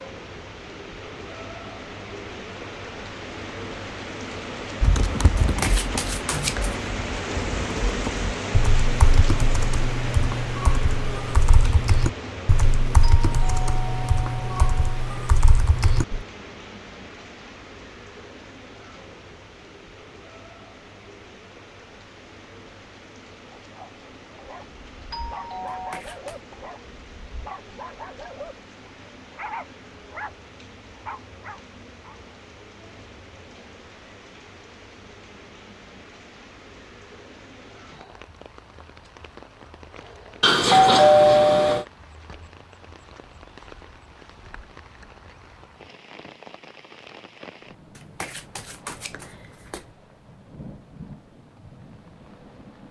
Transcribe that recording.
(no speech)